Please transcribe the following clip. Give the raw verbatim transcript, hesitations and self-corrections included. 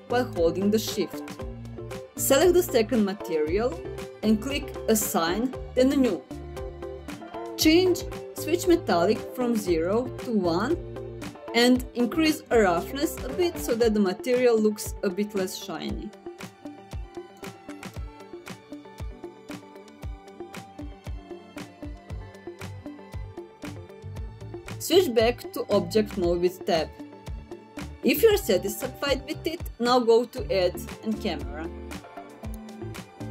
while holding the Shift. Select the second material and click Assign, then New. Change Switch Metallic from zero to one and increase a roughness a bit so that the material looks a bit less shiny. Switch back to Object Mode with Tab. If you are satisfied with it, now go to Add and Camera.